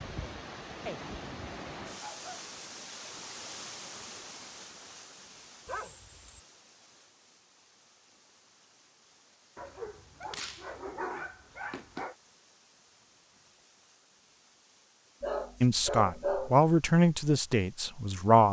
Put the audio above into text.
Hey. Scott, while returning to the States, was robbed